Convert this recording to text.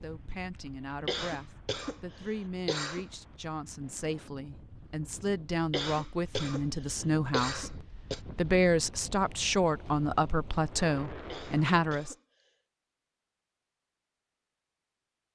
Though panting and out of breath, the three men reached Johnson safely and slid down the rock with him into the snow house. The bears stopped short on the upper plateau, and Hatteras